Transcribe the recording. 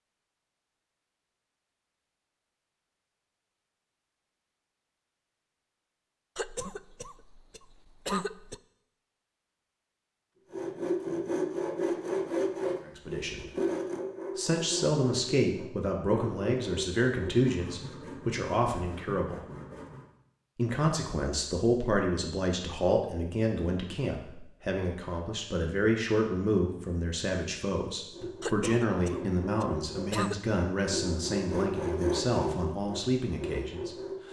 Expedition. Such seldom escape without broken legs or severe contusions, which are often incurable. In consequence, the whole party was obliged to halt and again go into camp, having accomplished but a very short remove from their savage foes. For generally, in the mountains, a man's gun rests in the same blanket with himself on all sleeping occasions,